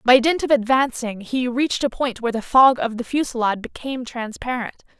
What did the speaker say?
By dint of advancing, he reached a point where the fog of the fusillade became transparent.